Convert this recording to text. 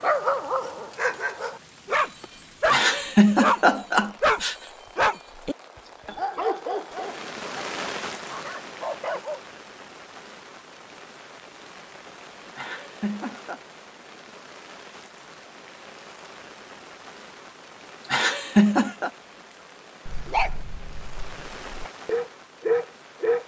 (no speech)